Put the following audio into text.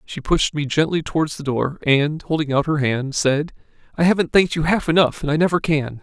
She pushed me gently towards the door and, holding out her hand, said, "I haven't thanked you half enough, and I never can."